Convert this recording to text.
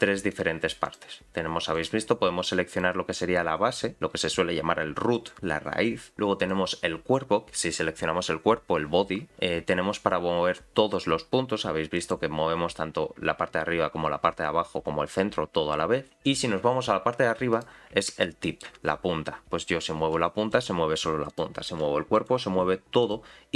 tres diferentes partes. Tenemos, habéis visto, podemos seleccionar lo que sería la base, lo que se suele llamar el root, la raíz. Luego tenemos el cuerpo, que si seleccionamos el cuerpo, el body, tenemos para mover todos los puntos. Habéis visto que movemos tanto la parte de arriba como la parte de abajo como el centro, todo a la vez. Y si nos vamos a la parte de arriba es el tip, la punta. Pues yo si muevo la punta, se mueve solo la punta. Si muevo el cuerpo, se mueve todo.